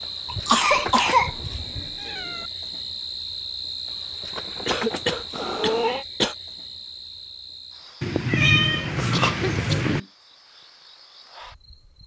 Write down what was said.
(no speech)